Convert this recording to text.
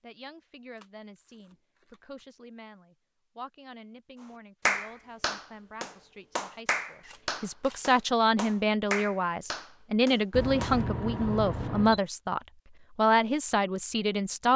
That young figure of then is seen, precociously manly, walking on a nipping morning from the old house on Clanbrassil Street to the high school, his book satchel on him bandolier-wise, and in it a goodly hunk of wheaten loaf, a mother's thought, while at his side was seated in stolid